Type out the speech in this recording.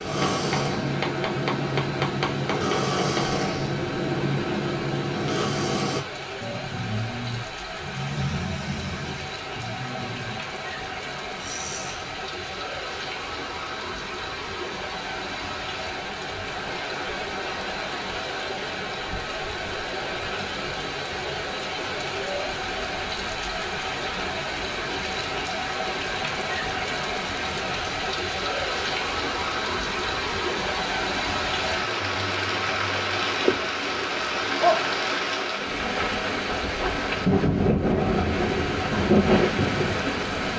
(no speech)